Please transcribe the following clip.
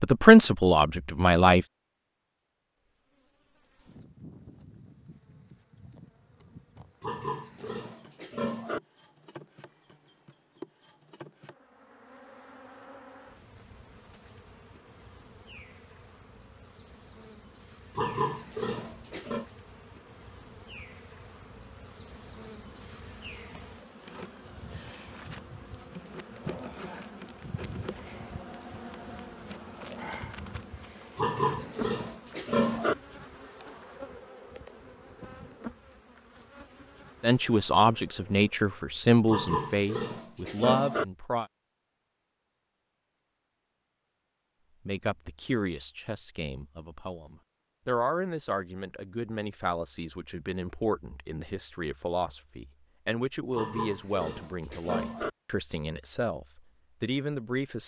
but the principal object of my life. Sensuous objects of nature for symbols and faith, with love and pride, make up the curious chess game of a poem. There are in this argument a good many fallacies which have been important in the history of philosophy, and which it will be as well to bring to light. Interesting in itself, that even the briefest